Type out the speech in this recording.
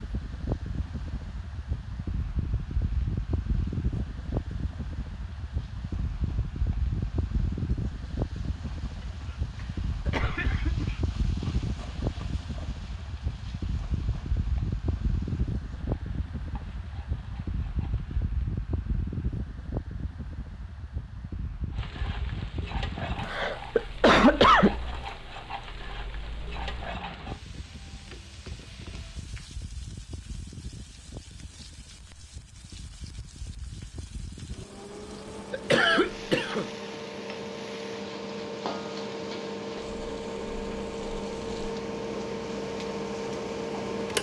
(no speech)